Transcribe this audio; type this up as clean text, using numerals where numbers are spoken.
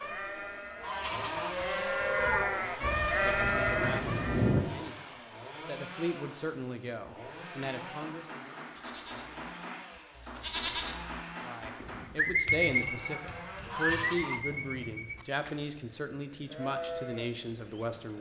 said President Grant to the Senate committee that the fleet would certainly go, and that if Congress did not it would stay in the Pacific. Courtesy and good breeding, the Japanese can certainly teach much to the nations of the Western world.